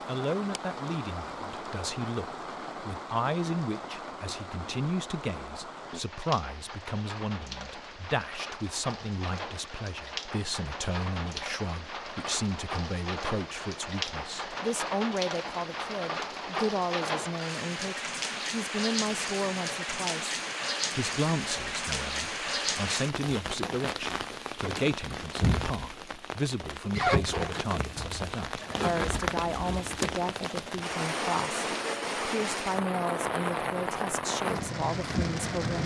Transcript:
Alone at that leading board does he look, with eyes in which, as he continues to gaze, surprise becomes wonderment, dashed with something like displeasure. This in a tone and with a shrug, which seemed to convey reproach for its weakness. This hombre they call the Kid, Goodall is his name, ain't it? He's been in my store once or twice. His glances, however, are sent in the opposite direction, to the gate entrance in the park, visible from the place where the targets are set up. There is to die almost the death of the thief on the cross, pierced by nails and with grotesque shapes of all the things for